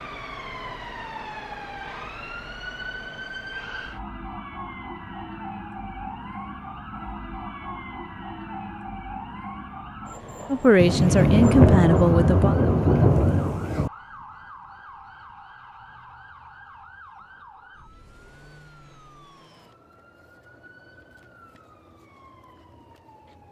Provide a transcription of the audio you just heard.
Operations are incompatible with the bot.